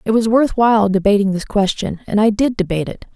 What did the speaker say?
It was worthwhile debating this question, and I did debate it.